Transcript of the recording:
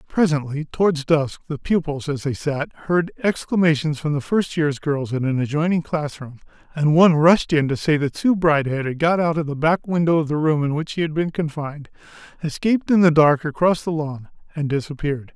Presently, towards dusk, the pupils, as they sat, heard exclamations from the first-year's girls in an adjoining classroom, and one rushed in to say that Sue Bridehead had got out of the back window of the room in which she had been confined, escaped in the dark across the lawn, and disappeared.